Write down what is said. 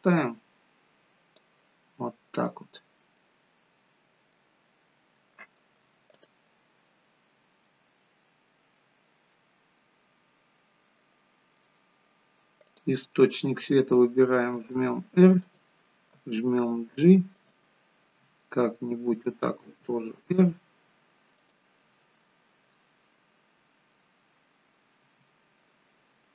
ставим вот так вот. Источник света выбираем, жмем R, жмем G, как-нибудь вот так вот тоже R.